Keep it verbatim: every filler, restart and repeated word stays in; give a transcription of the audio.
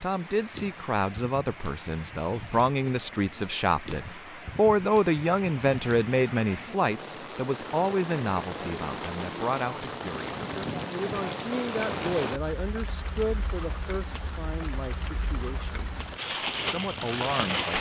Tom did see crowds of other persons, though, thronging the streets of Shopton. For though the young inventor had made many flights, there was always a novelty about them that brought out the curious. It was on seeing that boy that I understood for the first time my situation. Somewhat alarmed by